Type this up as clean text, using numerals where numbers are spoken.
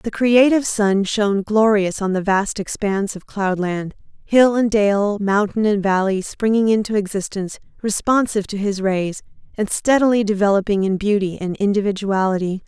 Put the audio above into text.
The creative sun shone glorious on the vast expanse of cloudland, hill and dale, mountain and valley springing into existence, responsive to his rays, and steadily developing in beauty and individuality.